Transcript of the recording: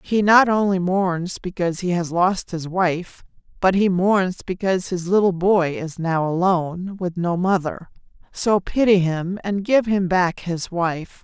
He not only mourns because he has lost his wife, but he mourns because his little boy is now alone with no mother. So pity him and give him back his wife.